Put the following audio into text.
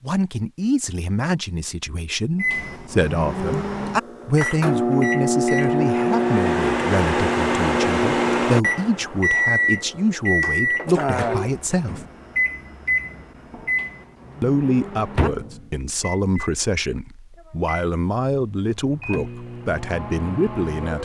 One can easily imagine a situation, said Arthur, where things would necessarily have no weight relatively to each other, though each would have its usual weight looked at by itself. Slowly upwards in solemn procession, while a mild little brook that had been rippling at